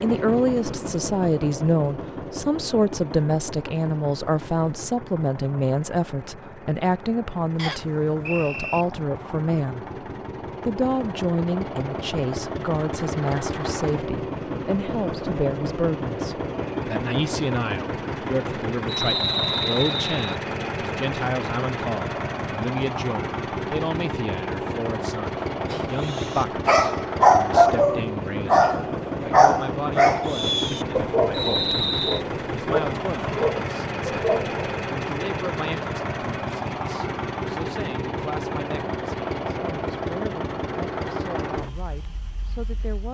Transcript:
In the earliest societies known, some sorts of domestic animals are found supplementing man's efforts and acting upon the material world to alter it for man. The dog joining in the chase guards his master's safety and helps to bear his burdens. That Nyseian isle, built for the river Triton, the old channel, which Gentiles Ammon called, Lineage Jordan, played Almathea and her florid son, young Bacchus, and the step-dame Rhea. I called my body employed and feasted for my poor tongue. He smiled toward me, Bacchus, and said, "It was the labor of my infancy that taught you sweets." So saying, he clasped my neck with his hands. And his wherewithal kept the soul all right, so that there was